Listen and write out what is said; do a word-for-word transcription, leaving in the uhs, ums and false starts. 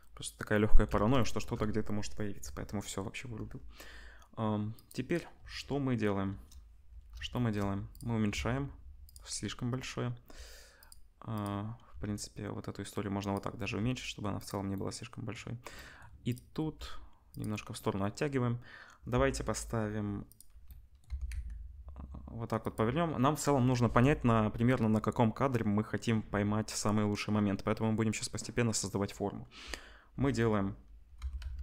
Просто такая легкая паранойя, что что-то где-то может появиться, поэтому все вообще вырубил. Теперь что мы делаем? Что мы делаем? Мы уменьшаем слишком большое. В принципе, вот эту историю можно вот так даже уменьшить, чтобы она в целом не была слишком большой. И тут немножко в сторону оттягиваем. Давайте поставим... Вот так вот повернем. Нам в целом нужно понять на, примерно на каком кадре мы хотим поймать самый лучший момент. Поэтому мы будем сейчас постепенно создавать форму. Мы делаем